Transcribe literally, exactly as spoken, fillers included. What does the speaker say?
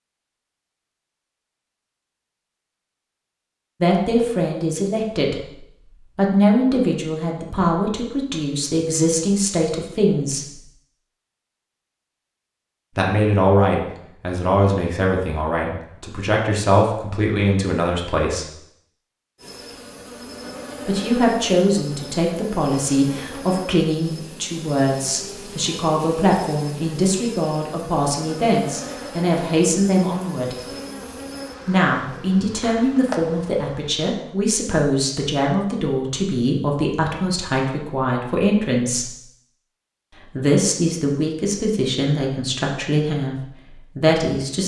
Then their friend is elected, but no individual had the power to produce the existing state of things. That made it all right, as it always makes everything all right, to project yourself completely into another's place. But you have chosen to take the policy of clinging to words, the Chicago platform, in disregard of passing events, and have hastened them onward. Now, in determining the form of the aperture, we suppose the jamb of the door to be of the utmost height required for entrance. This is the weakest position they can structurally have, that is to